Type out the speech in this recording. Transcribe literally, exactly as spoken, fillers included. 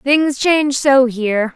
Things change so here.